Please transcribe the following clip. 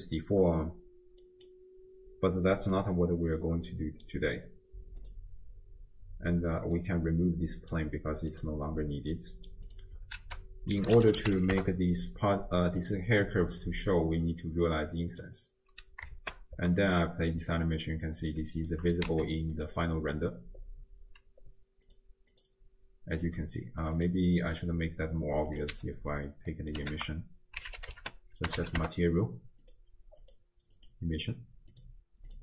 64, but that's not what we are going to do today. And we can remove this plane because it's no longer needed. In order to make these hair curves to show, we need to realize the instance. And then I play this animation. You can see this is visible in the final render. As you can see, maybe I should make that more obvious if I take the emission. So set material, emission.